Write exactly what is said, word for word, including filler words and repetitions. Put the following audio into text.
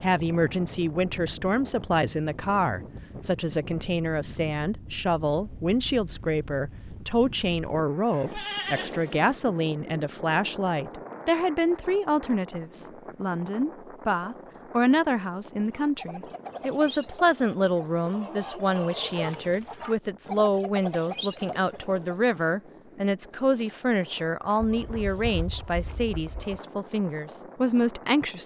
Have emergency winter storm supplies in the car, such as a container of sand, shovel, windshield scraper, tow chain or rope, extra gasoline, and a flashlight. There had been three alternatives: London, Bath, or another house in the country. It was a pleasant little room, this one which she entered, with its low windows looking out toward the river, and its cozy furniture all neatly arranged by Sadie's tasteful fingers. Was most anxiously